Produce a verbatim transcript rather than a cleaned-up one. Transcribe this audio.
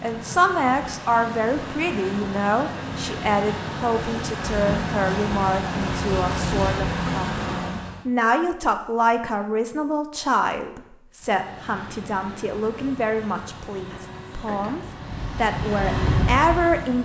And some eggs are very pretty, you know, she added, hoping to turn her remark into a sort of compliment. Now you talk like a reasonable child, said Humpty Dumpty, looking very much pleased. Poems that were ever in